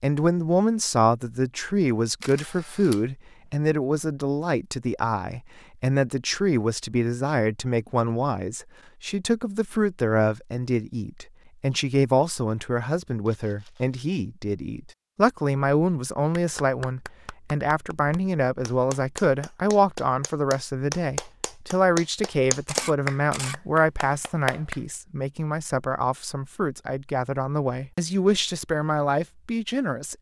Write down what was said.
And when the woman saw that the tree was good for food, and that it was a delight to the eye, and that the tree was to be desired to make one wise, she took of the fruit thereof, and did eat. And she gave also unto her husband with her, and he did eat. Luckily my wound was only a slight one, and after binding it up as well as I could, I walked on for the rest of the day, till I reached a cave at the foot of a mountain, where I passed the night in peace, making my supper off some fruits I had gathered on the way. As you wish to spare my life, be generous,